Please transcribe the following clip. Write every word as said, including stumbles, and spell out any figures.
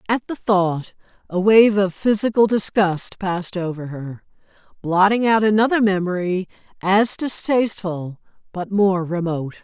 At the thought, a wave of physical disgust passed over her, blotting out another memory as distasteful but more remote.